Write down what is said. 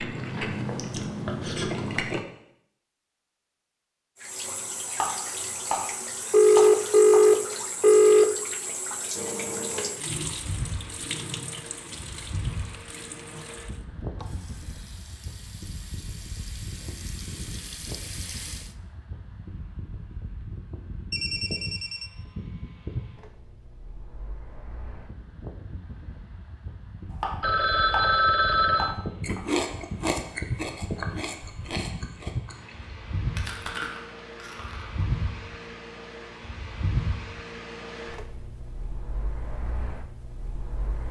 (no speech)